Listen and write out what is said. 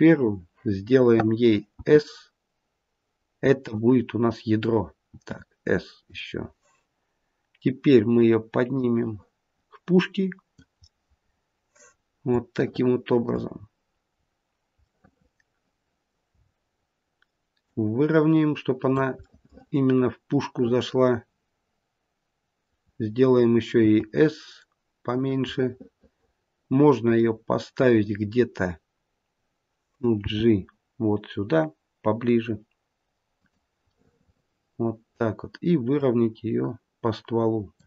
первую, сделаем ей S. Это будет у нас ядро. Так, S еще. Теперь мы ее поднимем к пушке. Вот таким вот образом. Выровняем, чтобы она именно в пушку зашла. Сделаем еще и S поменьше. Можно ее поставить где-то, G, вот сюда, поближе. Вот так вот. И выровнять ее по стволу.